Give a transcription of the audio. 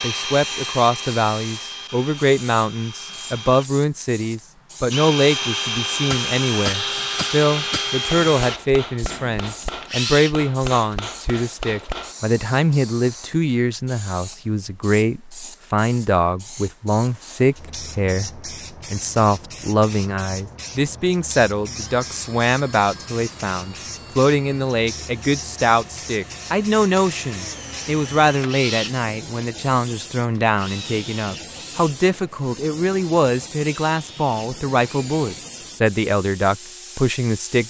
They swept across the valleys, over great mountains, above ruined cities, but no lake was to be seen anywhere. Still, the turtle had faith in his friends, and bravely hung on to the stick. By the time he had lived 2 years in the house, he was a great, fine dog with long, thick hair and soft, loving eyes. This being settled, the ducks swam about till they found, floating in the lake, a good stout stick. "I'd no notion it was rather late at night when the challenge was thrown down and taken up. How difficult it really was to hit a glass ball with the rifle bullets," said the elder duck, pushing the stick